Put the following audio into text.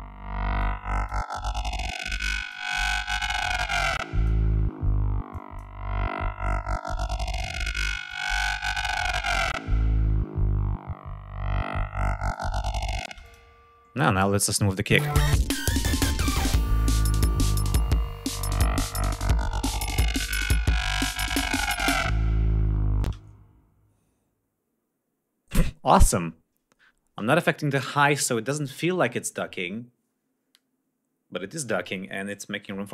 Now let's just move the kick. Awesome. I'm not affecting the high, so it doesn't feel like it's ducking. But it is ducking, and it's making room for